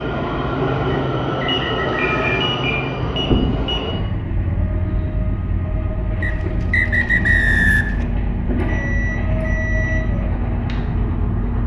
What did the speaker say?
(no speech)